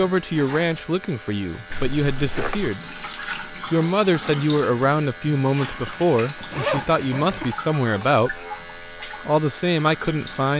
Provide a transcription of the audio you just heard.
over to your ranch looking for you, but you had disappeared. Your mother said you were around a few moments before, and she thought you must be somewhere about. All the same, I couldn't find